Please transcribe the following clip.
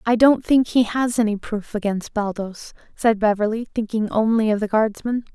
"I don't think he has any proof against Baldos," said Beverly, thinking only of the guardsman.